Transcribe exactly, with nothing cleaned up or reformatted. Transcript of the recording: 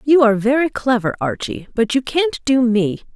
You are very clever, Archie, but you can't do me.